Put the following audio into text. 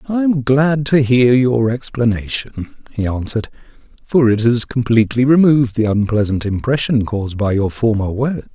"I'm glad to hear your explanation," he answered, "for it has completely removed the unpleasant impression caused by your former words.